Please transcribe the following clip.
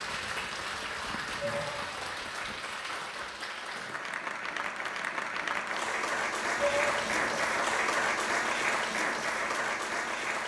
(no speech)